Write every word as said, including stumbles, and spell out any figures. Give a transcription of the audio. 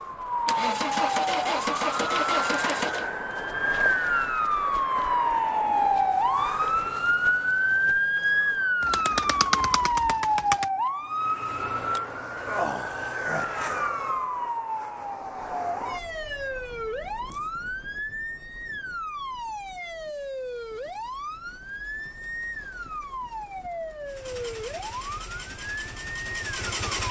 (no speech)